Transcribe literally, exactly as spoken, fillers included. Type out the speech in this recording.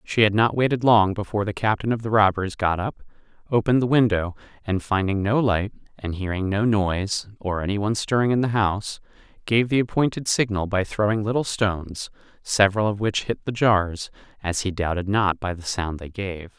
She had not waited long before the captain of the robbers got up, opened the window, and finding no light, and hearing no noise, or anyone stirring in the house, gave the appointed signal by throwing little stones, several of which hit the jars, as he doubted not by the sound they gave.